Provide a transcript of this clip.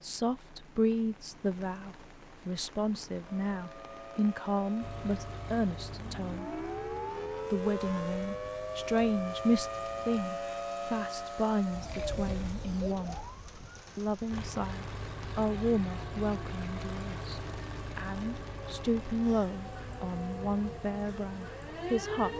Soft breathes the vow, responsive now, in calm but earnest tone, the wedding ring, strange mystic thing, fast binds the twain in one. Loving sire, our warmer welcome draws, and, stooping low on one fair brow, his heart